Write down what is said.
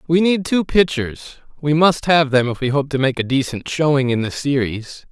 We need 2 pitchers. We must have them if we hope to make a decent showing in the series.